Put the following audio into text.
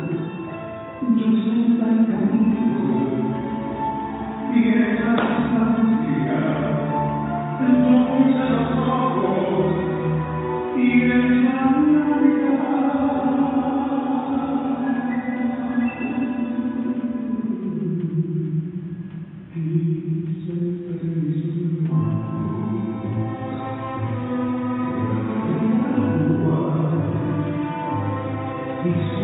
(no speech)